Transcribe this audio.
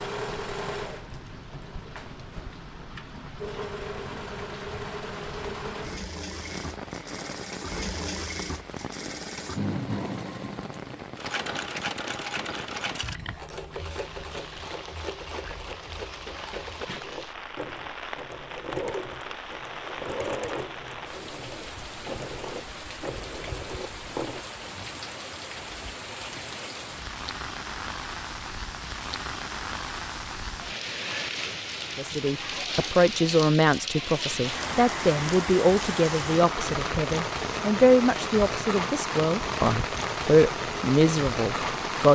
City approaches or amounts to prophecy. That then would be altogether the opposite of heaven, and very much the opposite of this world. Miserable.